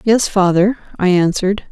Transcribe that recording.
"Yes, Father," I answered.